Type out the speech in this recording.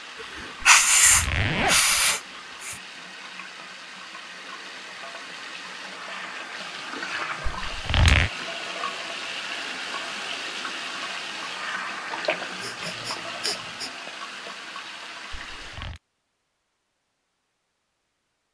(no speech)